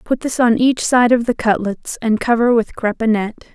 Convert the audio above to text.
Put this on each side of the cutlets and cover with crepinette.